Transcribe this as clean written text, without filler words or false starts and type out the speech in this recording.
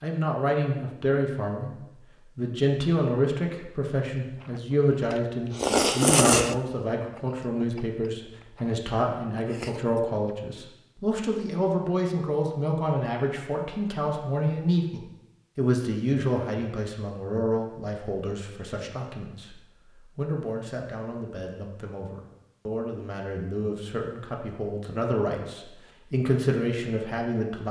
I am not writing of dairy farming. The genteel and aristic profession as eulogized in leading articles of agricultural newspapers and is taught in agricultural colleges. Most of the elder boys and girls milk on an average 14 cows morning and evening. It was the usual hiding place among rural life holders for such documents. Winterbourne sat down on the bed and looked them over. Lord of the matter in lieu of certain copyholds and other rights, in consideration of having the